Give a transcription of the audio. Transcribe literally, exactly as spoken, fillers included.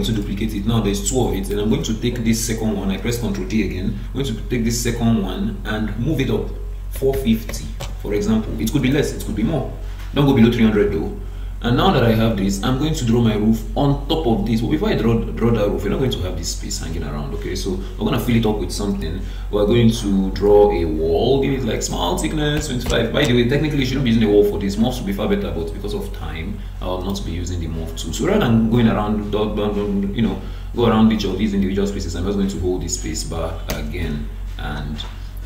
to duplicate it. Now there's two of it, and I'm going to take this second one. I press Control D again. I'm going to take this second one and move it up four fifty, for example. It could be less, it could be more. Don't go below three hundred though. And now that I have this, I'm going to draw my roof on top of this. But before I draw, draw that roof, you're not going to have this space hanging around, okay? So we're going to fill it up with something. We're going to draw a wall, give it like small thickness, twenty-five. By the way, technically you shouldn't be using a wall for this. Morphs would be far better, but because of time, I'll not be using the morph tool. So rather than going around, you know, go around each of these individual spaces, I'm just going to hold this space bar again and